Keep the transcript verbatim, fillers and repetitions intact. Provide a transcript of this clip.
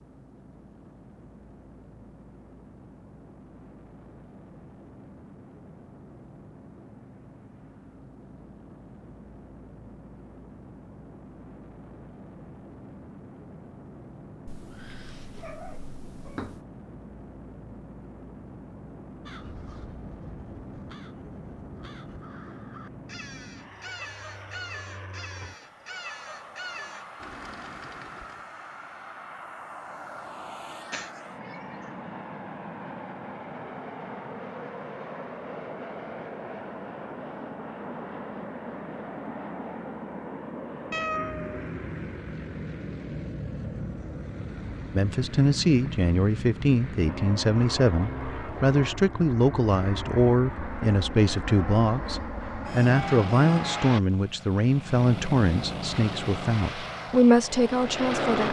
Memphis, Tennessee, January fifteenth, eighteen seventy-seven, rather strictly localized or in a space of two blocks, and after a violent storm in which the rain fell in torrents, snakes were found. We must take our chance for that.